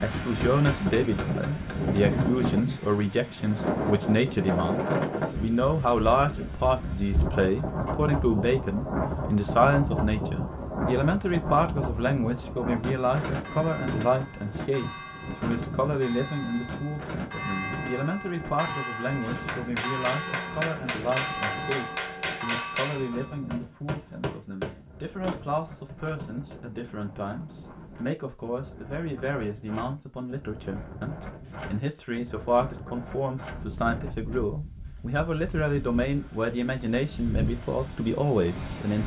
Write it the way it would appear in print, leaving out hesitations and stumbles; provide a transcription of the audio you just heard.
Exclusiones debitare, the exclusions or rejections which nature demands. We know how large a part these play, according to Bacon, in the science of nature. The elementary particles of language will be realized as color and light and shape, through the scholarly living in the full sense of them. The elementary particles of language will be realized as color and light and shape, through the scholarly living in the full sense of them. Different classes of persons, at different times, make of course very various demands upon literature, and, in history so far as it conforms to scientific rule, we have a literary domain where the imagination may be thought to be always an